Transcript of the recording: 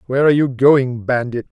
Where are you going, bandit?